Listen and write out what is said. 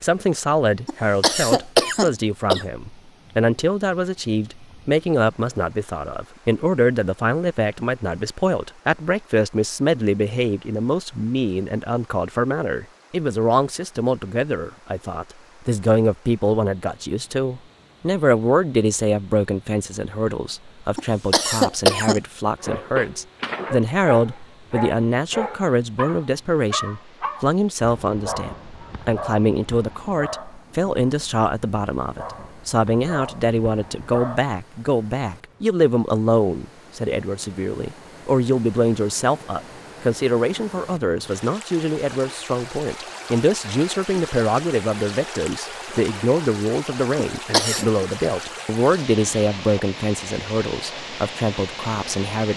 Something solid, Harold felt, was due from him. And until that was achieved, making up must not be thought of, in order that the final effect might not be spoiled. At breakfast, Miss Smedley behaved in a most mean and uncalled-for manner. It was a wrong system altogether, I thought. This going of people one had got used to. Never a word did he say of broken fences and hurdles, of trampled crops and harried flocks and herds. Then Harold, with the unnatural courage born of desperation, flung himself on the step, and climbing into the cart, fell in the straw at the bottom of it, sobbing out that he wanted to go back. "You leave him alone," said Edward severely, "or you'll be blowing yourself up." Consideration for others was not usually Edward's strong point. In thus usurping the prerogative of their victims, they ignored the rules of the ring and hit below the belt. A word did he say of broken fences and hurdles, of trampled crops and harried